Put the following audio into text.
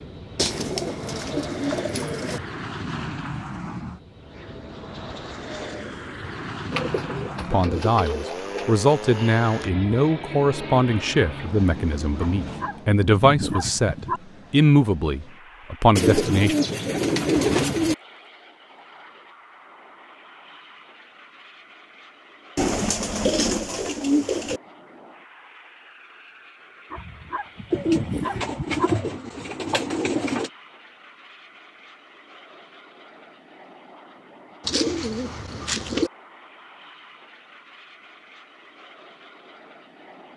Upon the dials resulted now in no corresponding shift of the mechanism beneath, and the device was set, immovably, upon a destination.